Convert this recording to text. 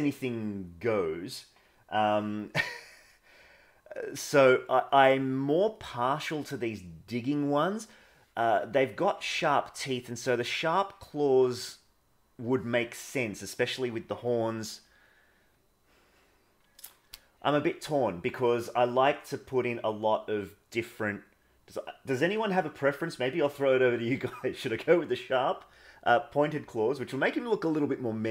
anything goes. So I'm more partial to these digging ones. They've got sharp teeth, and so the sharp claws would make sense, especially with the horns. I'm a bit torn because I like to put in a lot of different... Does anyone have a preference? Maybe I'll throw it over to you guys. Should I go with the sharp pointed claws, which will make him look a little bit more